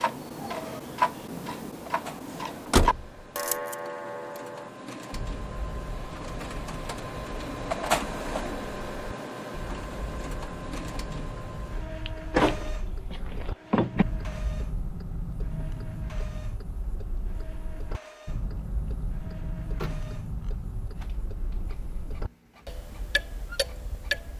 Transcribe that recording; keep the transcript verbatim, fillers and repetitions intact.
(no speech)